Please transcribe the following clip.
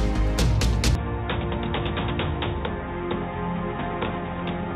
(no speech)